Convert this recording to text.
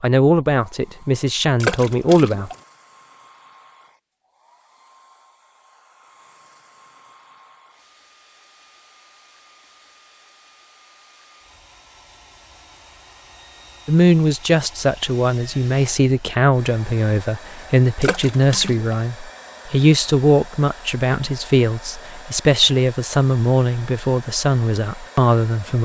I know all about it. Mrs. Shand told me all about it. The moon was just such a one as you may see the cow jumping over in the pictured nursery rhyme. He used to walk much about his fields, especially of a summer morning before the sun was up, farther than for